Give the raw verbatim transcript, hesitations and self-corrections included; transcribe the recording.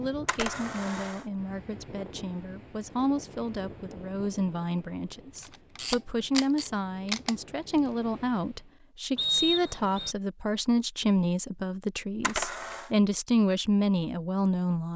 The little casement window in Margaret's bedchamber was almost filled up with rose and vine branches, but pushing them aside and stretching a little out, she could see the tops of the parsonage chimneys above the trees, and distinguish many a well-known line.